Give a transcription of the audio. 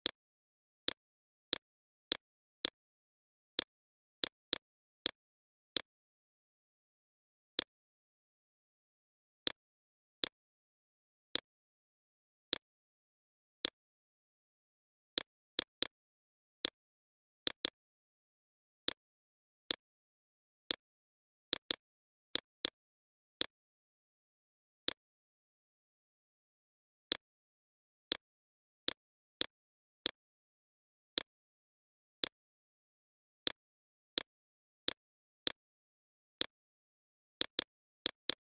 (no speech)